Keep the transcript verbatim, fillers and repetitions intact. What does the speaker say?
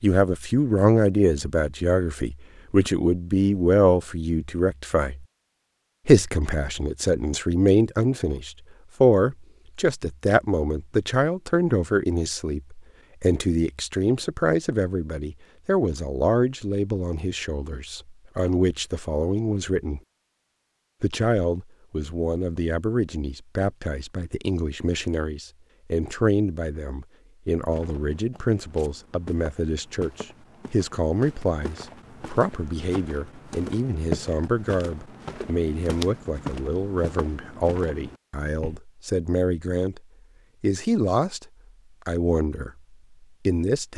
You have a few wrong ideas about geography, which it would be well for you to rectify." His compassionate sentence remained unfinished, for, just at that moment, the child turned over in his sleep, and to the extreme surprise of everybody, there was a large label on his shoulders, on which the following was written. The child was one of the aborigines baptized by the English missionaries, and trained by them in all the rigid principles of the Methodist Church. His calm replies, proper behavior, and even his somber garb made him look like a little reverend already. "Child," said Mary Grant, "is he lost, I wonder?" In this